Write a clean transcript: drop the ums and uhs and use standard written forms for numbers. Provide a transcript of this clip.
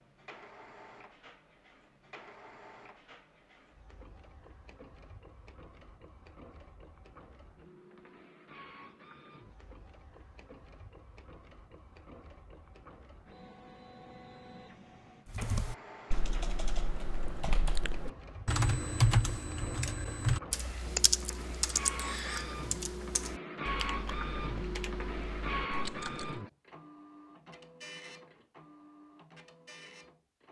(no speech)